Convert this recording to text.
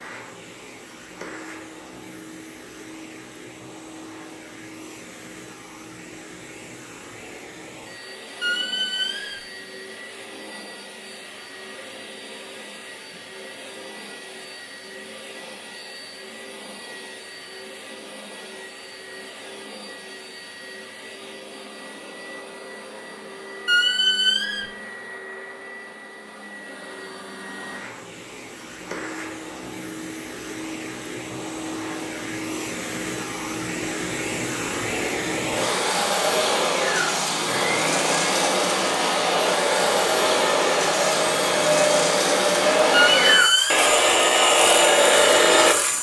(no speech)